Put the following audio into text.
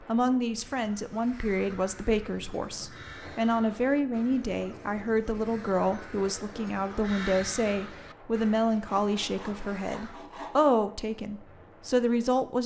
Among these friends at one period was the baker's horse, and on a very rainy day I heard the little girl, who was looking out of the window, say, with a melancholy shake of her head, "Oh, taken." So the result was